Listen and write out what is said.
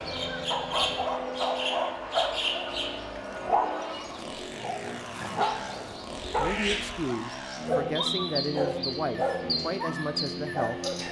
May be excused for guessing that it is the wife quite as much as the health